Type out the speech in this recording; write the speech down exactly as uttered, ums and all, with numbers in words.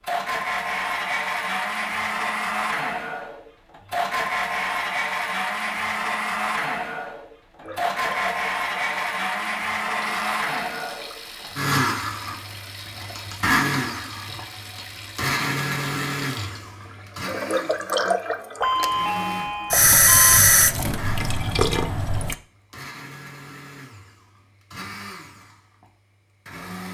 (no speech)